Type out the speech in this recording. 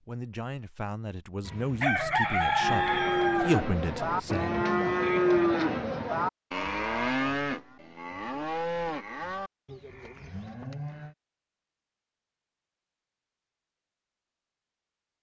When the giant found that it was no use keeping it shut, he opened it, saying,